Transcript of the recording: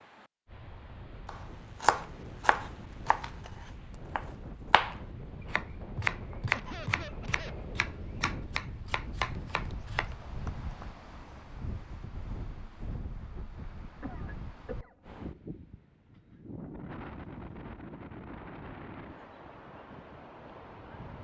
(no speech)